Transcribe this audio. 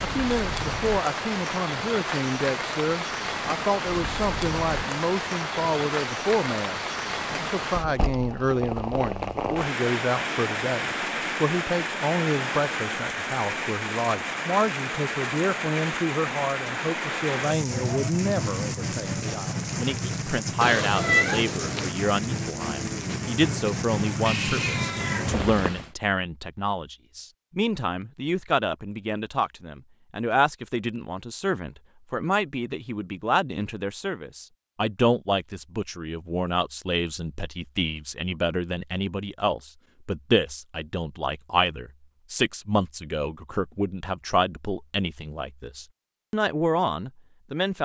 A few minutes before I came upon the hurricane deck, sir, I thought there was something like motion forward of the foremast. I shall try again early in the morning, before he goes out for the day, for he takes only his breakfast at the house where he lodges. Margie took her dear friend to her heart and hoped the Sylvania would never overtake the island. When he keeps Prince hired out to labor for a year on Niflheim, he did so for only one purpose: to learn Terran technologies. Meantime, the youth got up and began to talk to them, and to ask if they didn't want a servant, for it might be that he would be glad to enter their service. "I don't like this butchery of worn-out slaves and petty thieves any better than anybody else, but this I don't like either. 6 months ago, Gurgurk wouldn't have tried to pull anything like this." The night wore on. The men found